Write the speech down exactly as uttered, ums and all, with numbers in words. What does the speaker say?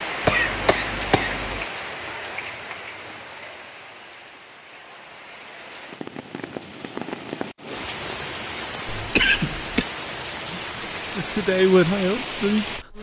Today with high hopes.